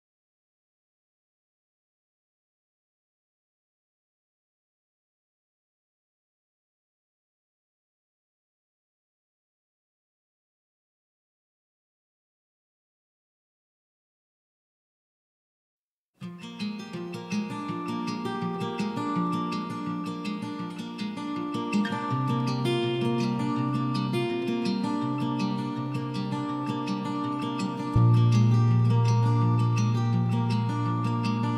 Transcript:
(no speech)